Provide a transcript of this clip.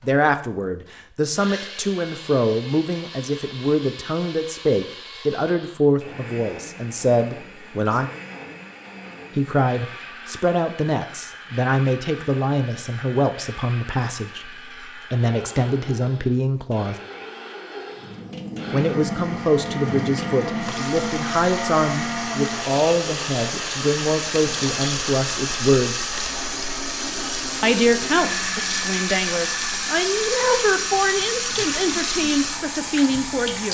Thereafterward the summit to and fro, moving as if it were the tongue that spake, it uttered forth a voice, and said, "Will I?" He cried, "Spread out the nets, that I may take the lioness and her whelps upon the passage," and then extended his unpitying claws. When it was come close to the bridge's foot, it lifted high its arm with all the head to bring more closely unto us its words. "My dear Count," exclaimed Danglars, "I never for an instant entertained such a feeling towards you.